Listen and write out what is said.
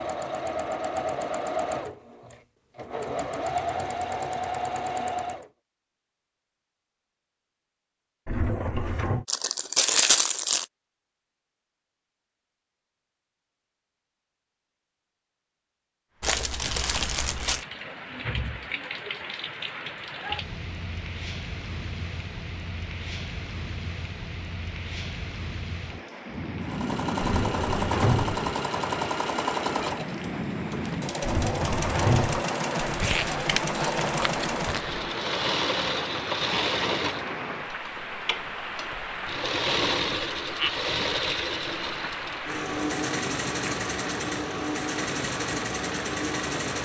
(no speech)